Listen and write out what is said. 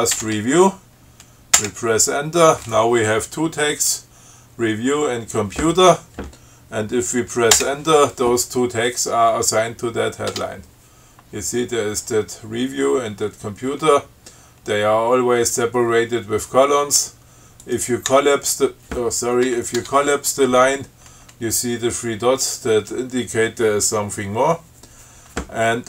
Just review. We press enter. Now we have two tags, review and computer. And if we press enter, those two tags are assigned to that headline. You see there is that review and that computer. They are always separated with columns. If you collapse the line, you see the 3 dots that indicate there is something more. And